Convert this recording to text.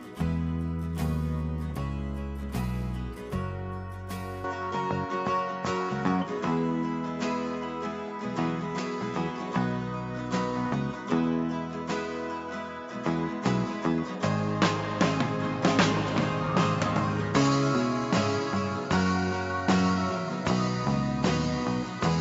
(no speech)